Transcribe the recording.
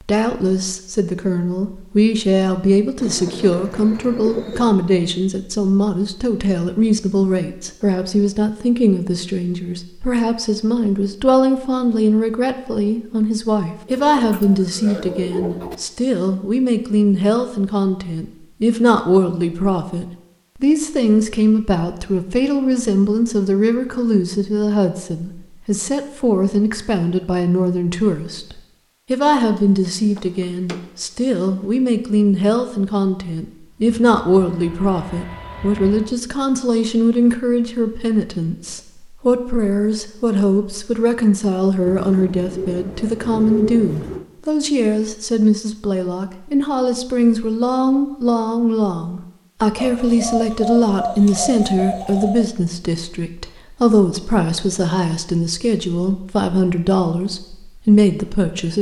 "Doubtless," said the colonel, "we shall be able to secure comfortable accommodations at some modest hotel at reasonable rates." Perhaps he was not thinking of the strangers. Perhaps his mind was dwelling fondly and regretfully on his wife. "If I have been deceived again, still we may glean health and content, if not worldly profit." These things came about through a fatal resemblance of the river Caloosa to the Hudson, as set forth and expounded by a northern tourist. "If I have been deceived again, still we may glean health and content, if not worldly profit." What religious consolation would encourage her penitence? What prayers, what hopes would reconcile her on her deathbed to the common doom? "Those years," said Mrs. Blaylock, "in Holly Springs were long, long, long. I carefully selected a lot in the center of the business district, although its price was the highest in the schedule, $500, and made the purchase